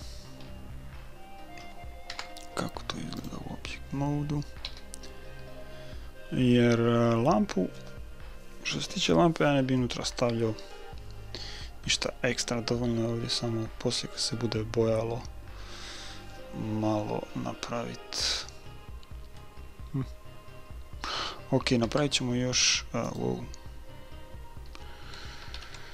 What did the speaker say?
Kako to izgleda u Object Mode-u? Jer lampu, što se tiče lampe, ja ne bi unutra stavljao ništa ekstra, dovoljno je ovdje samo poslije kad se bude bojalo malo napraviti. Ok, napravit ćemo još